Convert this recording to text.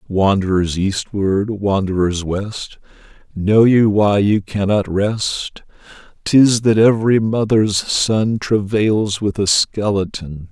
Wanderers eastward, wanderers west, know you why you cannot rest? 'Tis that every mother's son travails with a skeleton,